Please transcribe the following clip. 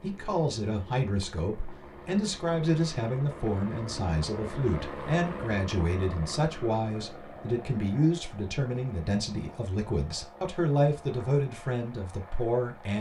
He calls it a hydroscope and describes it as having the form and size of a flute, and graduated in such wise that it can be used for determining the density of liquids. Throughout her life, the devoted friend of the poor and